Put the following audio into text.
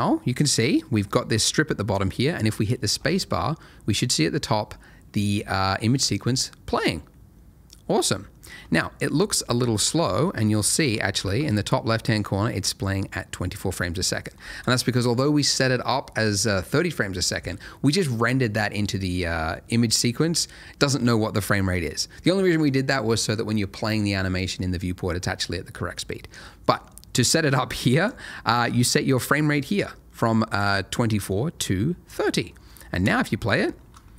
Now you can see we've got this strip at the bottom here, and if we hit the space bar, we should see at the top the image sequence playing. Awesome. Now it looks a little slow, and you'll see actually in the top left-hand corner it's playing at 24 frames a second. And that's because although we set it up as 30 frames a second, we just rendered that into the image sequence. It doesn't know what the frame rate is. The only reason we did that was so that when you're playing the animation in the viewport, it's actually at the correct speed. But to set it up here, you set your frame rate here from 24 to 30. And now if you play it,